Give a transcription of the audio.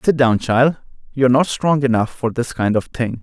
Sit down, child. You're not strong enough for this kind of thing.